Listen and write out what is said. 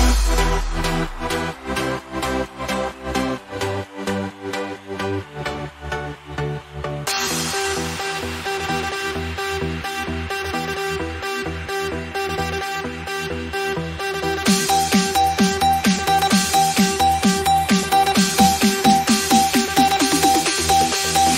(no speech)